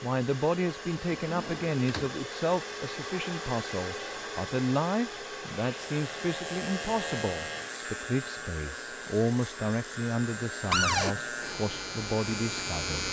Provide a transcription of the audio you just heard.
Why, the body has been taken up again is of itself a sufficient puzzle, but alive, that seems physically impossible." The cliff's base, almost directly under the summer house, was the body discovered.